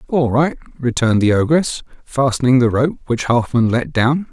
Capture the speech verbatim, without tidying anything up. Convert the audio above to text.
"All right," returned the ogress, fastening the rope which Halfmoon let down.